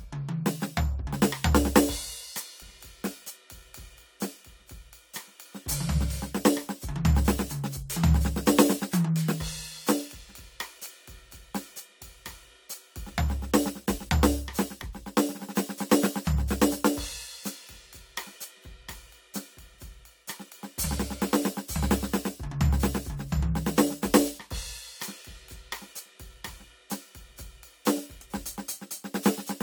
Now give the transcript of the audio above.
(no speech)